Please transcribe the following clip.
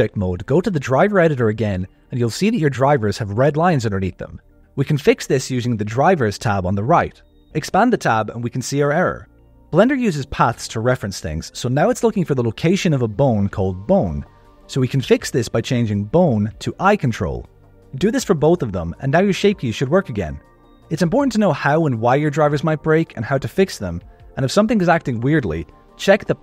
perfect mode, go to the driver editor again, and you'll see that your drivers have red lines underneath them. We can fix this using the Drivers tab on the right. Expand the tab and we can see our error. Blender uses paths to reference things, so now it's looking for the location of a bone called bone. So we can fix this by changing bone to eye control. Do this for both of them, and now your shape keys should work again. It's important to know how and why your drivers might break and how to fix them, and if something is acting weirdly, check the